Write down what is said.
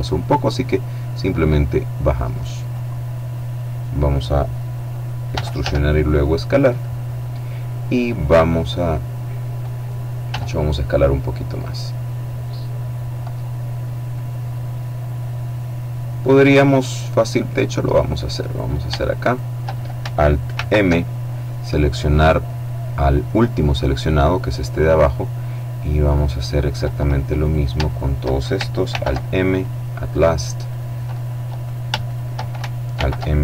es un poco, así que simplemente bajamos. Vamos a extrusionar y luego escalar, y vamos a escalar un poquito más. Podríamos fácil, de hecho lo vamos a hacer acá, Alt M, seleccionar al último seleccionado, que es este de abajo, y vamos a hacer exactamente lo mismo con todos estos. Alt M, at last, Alt M,